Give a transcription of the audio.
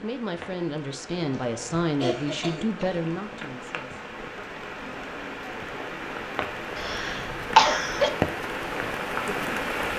Made my friend understand by a sign that we should do better not to insist.